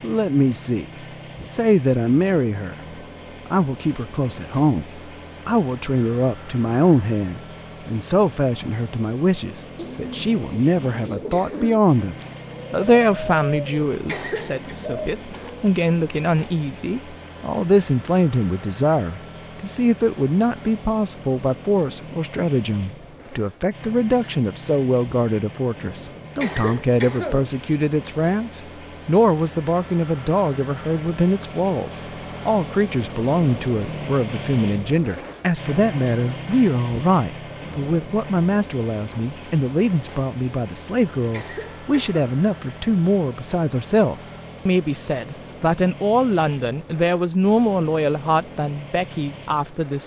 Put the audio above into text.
Let me see. Say that I marry her. I will keep her close at home. I will train her up to my own hand, and so fashion her to my wishes that she will never have a thought beyond them." "They are family jewels," said the Serpent, again looking uneasy. All this inflamed him with desire to see if it would not be possible by force or stratagem to effect the reduction of so well guarded a fortress. No tomcat ever persecuted its rats, nor was the barking of a dog ever heard within its walls. All creatures belonging to it were of the feminine gender. As for that matter, we are all right, for with what my master allows me, and the leavings brought me by the slave girls, we should have enough for 2 more besides ourselves." It may be said that in all London there was no more loyal heart than Becky's after this